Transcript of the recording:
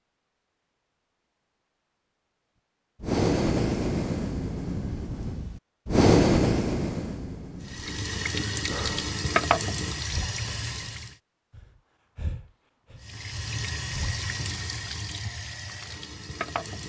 (no speech)